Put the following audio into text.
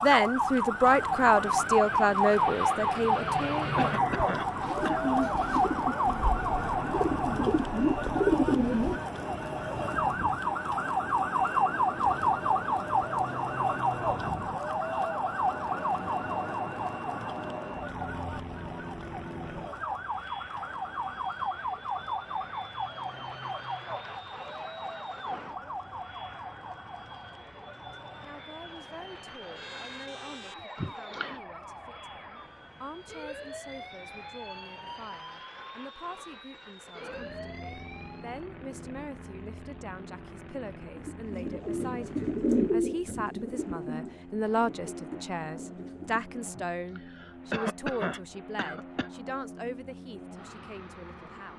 Then, through the bright crowd of steel-clad nobles, there came a tall... Armchairs and sofas were drawn near the fire, and the party grouped themselves comfortably. Then Mr. Merrithew lifted down Jackie's pillowcase and laid it beside him, as he sat with his mother in the largest of the chairs. Dack and stone, she was torn till she bled. She danced over the heath till she came to a little house.